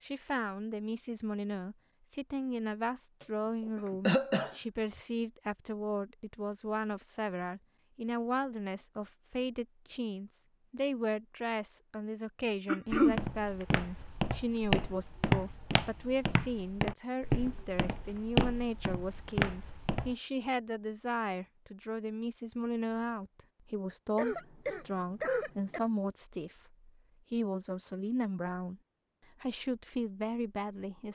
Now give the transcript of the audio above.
She found Mrs. Molyneux sitting in a vast drawing-room. She perceived afterward it was one of several, in a wilderness of faded chintz. They were dressed on this occasion in black velveteen. She knew it was true, but we have seen that her interest in human nature was keen, and she had a desire to draw the Mrs. Molyneux out. He was tall, strong, and somewhat stiff. He was also lean and brown. "I should feel very badly,"